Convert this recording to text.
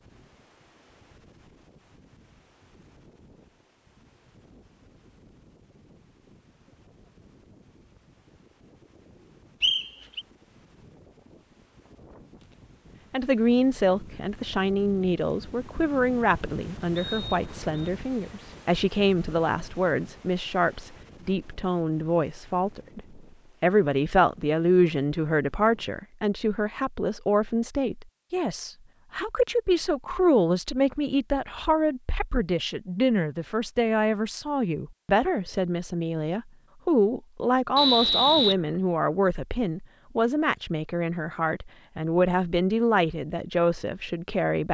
And the green silk and the shining needles were quivering rapidly under her white slender fingers. As she came to the last words, Miss Sharp's deep toned voice faltered. Everybody felt the allusion to her departure, and to her hapless orphan state. "Yes, how could you be so cruel as to make me eat that horrid pepper dish at dinner the first day I ever saw you?" "Better," said Miss Amelia, who, like almost all women who are worth a pin, was a matchmaker in her heart, and would have been delighted that Joseph should carry